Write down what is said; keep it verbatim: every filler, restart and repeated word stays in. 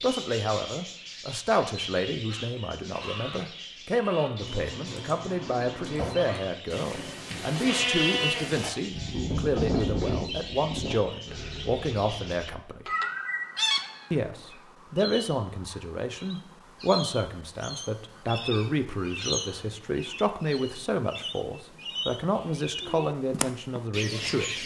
Presently, however, a stoutish lady, whose name I do not remember, came along the pavement, accompanied by a pretty fair-haired girl, and these two, Mister Vincy, who clearly knew them well, at once joined, walking off in their company. Yes, there is on consideration one circumstance that, after a reperusal of this history, struck me with so much force that I cannot resist calling the attention of the reader to it.